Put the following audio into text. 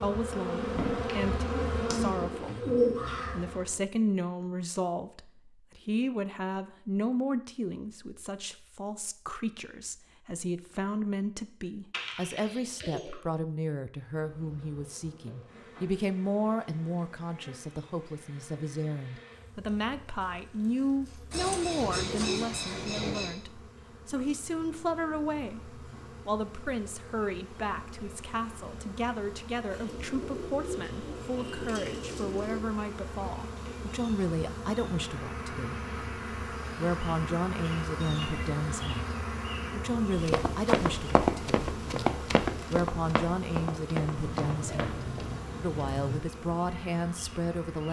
All was lonely, empty, sorrowful, and the Forsaken Gnome resolved that he would have no more dealings with such false creatures as he had found men to be. As every step brought him nearer to her whom he was seeking, he became more and more conscious of the hopelessness of his errand. But the magpie knew no more than the lesson he had learned, so he soon fluttered away, while the prince hurried back to his castle to gather together a troop of horsemen full of courage for whatever might befall. John, really, I don't wish to walk today. Whereupon John Ames again put down his hat. John, really, I don't wish to walk today. Whereupon John Ames again put down his hat, a while with his broad hands spread over the